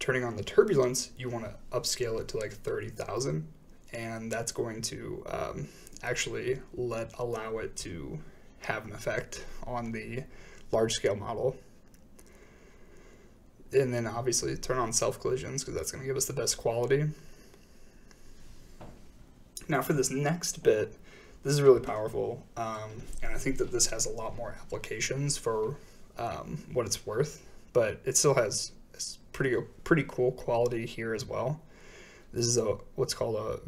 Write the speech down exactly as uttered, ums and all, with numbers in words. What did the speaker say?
turning on the turbulence, you want to upscale it to like thirty thousand, and that's going to um, actually let allow it to have an effect on the large scale model. And then obviously turn on self collisions, because that's going to give us the best quality. Now for this next bit, this is really powerful, um, and I think that this has a lot more applications for um, what it's worth, but it still has pretty pretty cool quality here as well. This is a what's called a